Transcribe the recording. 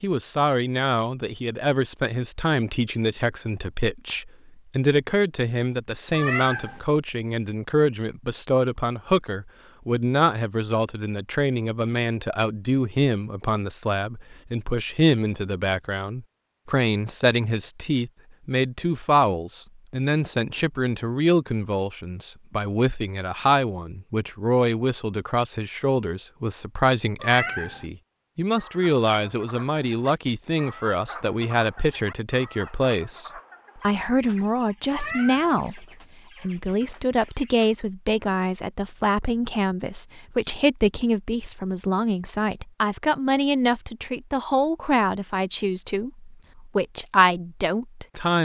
He was sorry now that he had ever spent his time teaching the Texan to pitch, and it occurred to him that the same amount of coaching and encouragement bestowed upon Hooker would not have resulted in the training of a man to outdo him upon the slab and push him into the background. Crane, setting his teeth, made 2 fouls, and then sent Chipper into real convulsions by whiffing at a high one, which Roy whistled across his shoulders with surprising accuracy. "You must realize it was a mighty lucky thing for us that we had a pitcher to take your place." "I heard him roar just now," and Billy stood up to gaze with big eyes at the flapping canvas which hid the king of beasts from his longing sight. "I've got money enough to treat the whole crowd if I choose to, which I don't."